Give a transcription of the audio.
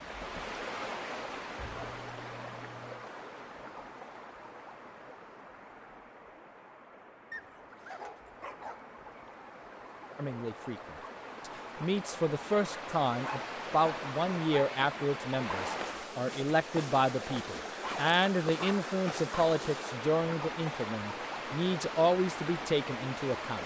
meets for the first time about 1 year after its members are elected by the people, and the influence of politics during the interim needs always to be taken into account.